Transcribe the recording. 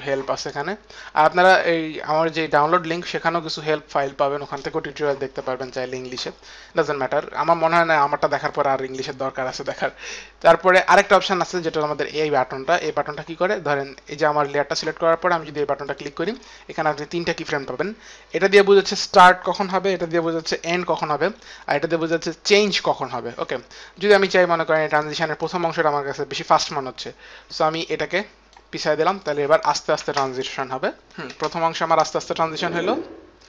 help আছে এখানে আর আপনারা এই আমার যে ডাউনলোড লিংক সেখানেও কিছু হেল্প ফাইল পাবেন ওখান থেকেও টিউটোরিয়াল দেখতে পারবেন চাইলে ইংলিশে ডাজন্ট ম্যাটার আমার মনে হয় না আমারটা দেখার পর আর ইংলিশের দরকার আছে দেখার তারপরে আরেকটা অপশন আছে যেটা আমাদের এই বাটনটা কি করে ধরেন এই যে আমার লেয়ারটা সিলেক্ট করার পর আমি যদি এই বাটনটা ক্লিক করি এখানে আপনি তিনটা কি ফ্রেম পাবেন এটা দিয়ে বোঝাচ্ছে স্টার্ট কখন হবে এটা দিয়ে বোঝাচ্ছে এন্ড কখন হবে আর এটা দিয়ে বোঝাচ্ছে চেঞ্জ কখন হবে ওকে যদি আমি চাই মনে করেন ট্রানজিশনের প্রথম অংশটা আমার কাছে বেশি ফাস্ট মনে হচ্ছে সো আমি এটাকে পিছায় দিলাম তাহলে এবার আস্তে আস্তে ট্রানজিশন হবে প্রথম অংশ আমার আস্তে আস্তে ট্রানজিশন হলো